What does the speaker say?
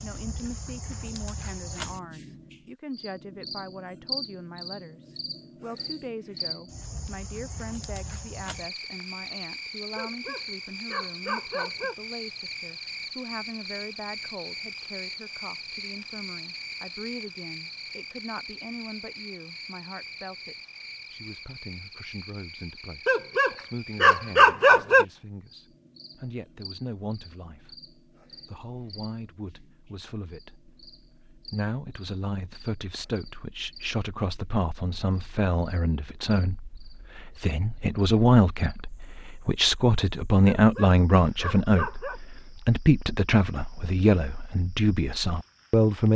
No intimacy could be more tender than ours. You can judge of it by what I told you in my letters. Well, 2 days ago, my dear friend begged the abbess and my aunt to allow me to sleep in her room in the place of the lay sister, who, having a very bad cold, had carried her cough to the infirmary. I breathe again. It could not be anyone but you. My heart felt it. She was patting her cushioned robes into place, smoothing her hair with fastidious fingers. And yet there was no want of life. The whole wide wood was full of it. Now it was a lithe, furtive stoat which shot across the path on some fell errand of its own. Then it was a wildcat, which squatted upon the outlying branch of an oak, and peeped at the traveller with a yellow and dubious eye. Well, for me.